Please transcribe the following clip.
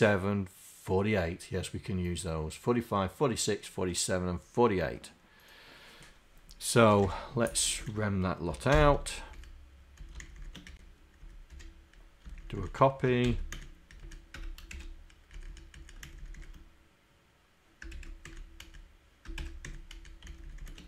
47, 48. Yes, we can use those. 45, 46, 47, and 48. So let's rem that lot out. Do a copy.